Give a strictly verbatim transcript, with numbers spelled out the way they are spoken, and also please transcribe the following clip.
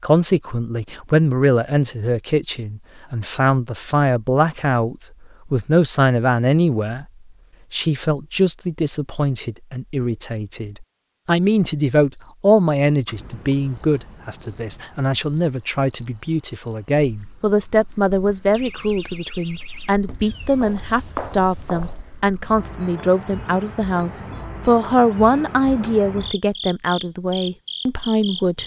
Consequently, when Marilla entered her kitchen and found the fire black out with no sign of Anne anywhere, she felt justly disappointed and irritated. I mean to devote all my energies to being good after this, and I shall never try to be beautiful again. For the stepmother was very cruel to the twins, and beat them and half-starved them, and constantly drove them out of the house. For her one idea was to get them out of the way. Pine Wood.